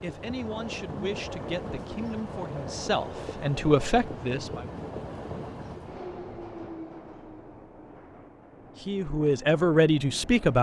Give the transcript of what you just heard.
If anyone should wish to get the kingdom for himself, and to effect this by... He who is ever ready to speak about